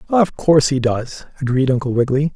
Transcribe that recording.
Of course he does, agreed Uncle Wiggily.